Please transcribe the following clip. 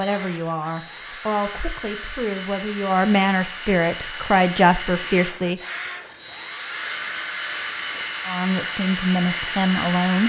whatever you are, or I'll quickly prove whether you are man or spirit, cried Jasper fiercely, that seemed to menace him alone.